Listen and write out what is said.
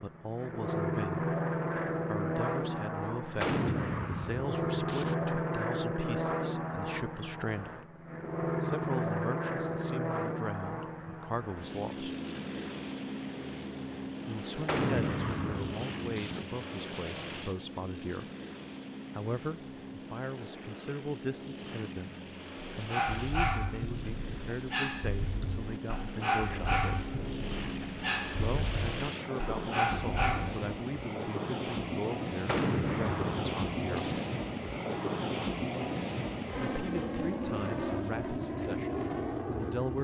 but all was in vain. Our endeavors had no effect. The sails were split into 1,000 pieces, and the ship was stranded. Several of the merchants and seamen were drowned, and the cargo was lost. We would swim ahead until we were a long ways above this place, proposed Spotted Deer. However, the fire was a considerable distance ahead of them, and they believed that they would be comparatively safe until they got within bowshot of it. Well, I'm not sure about what I saw, but I believe it would be a good thing to go over there and rapids at Spotted Deer. Repeated 3 times in rapid succession, when the Delaware